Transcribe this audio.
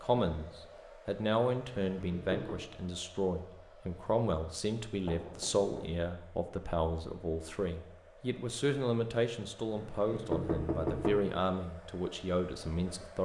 Commons had now in turn been vanquished and destroyed, and Cromwell seemed to be left the sole heir of the powers of all three. Yet were certain limitations still imposed on him by the very army to which he owed his immense authority.